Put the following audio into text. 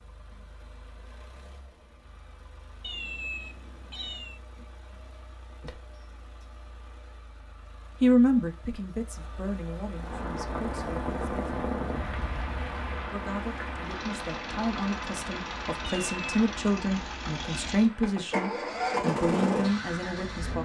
He remembered picking bits of burning rubble from his coat sleeve with his knife. Regarded to witness that time-honored custom of placing timid children in a constrained position and bullying them as in a witness box.